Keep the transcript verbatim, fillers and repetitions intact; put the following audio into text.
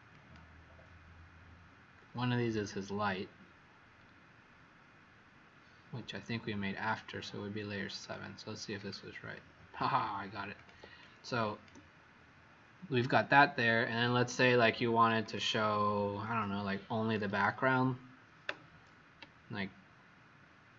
One of these is his light, which I think we made after, so it would be layer seven. So let's see if this was right. Haha, I got it. So we've got that there, and then let's say like you wanted to show, I don't know, like only the background, like